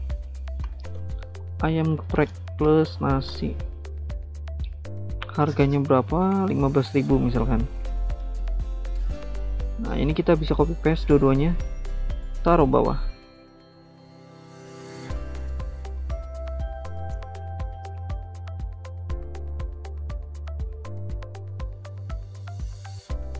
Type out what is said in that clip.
ayam geprek plus nasi. Harganya berapa? 15.000 misalkan. Nah, ini kita bisa copy paste dua-duanya, taruh bawah.